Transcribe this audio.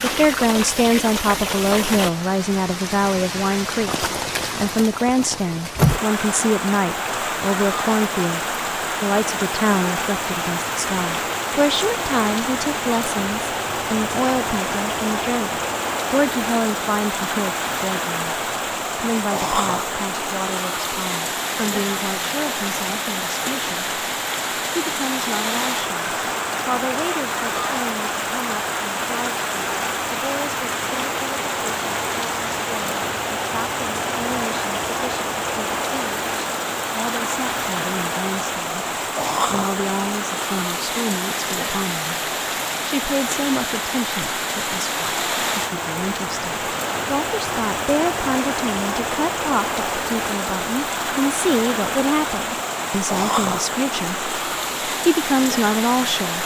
The fairground stands on top of a low hill rising out of the valley of Wine Creek, and from the grandstand, one can see at night, over a cornfield, the lights of the town reflected against the sky. For a short time, he took lessons in oil painting from the journey. George and Helen climbed the hill to the fairground, coming by the path past Waterworks Pond. From being quite sure of himself and his future, he becomes not at all sure. While they waited for the train to come up from Flag Street, the boys were sent over the station to explore and stopped in the ammunition sufficient to take a sandwich, while they sat chatting in the grandstand, and all the eyes of former schoolmates were upon them. She paid so much attention that this was to keep them interested. Walter Scott thereupon determined to cut off the particular button and see what would happen. Himself and his future, he becomes not at all sure.